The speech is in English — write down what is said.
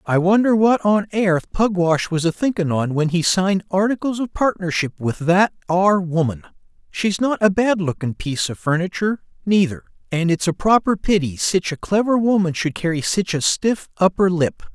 I wonder what on airth Pugwash was a-thinking on when he signed articles of partnership with that woman. She's not a bad-looking piece of furniture, neither, and it's a proper pity sich a clever woman should carry sich a stiff upper lip.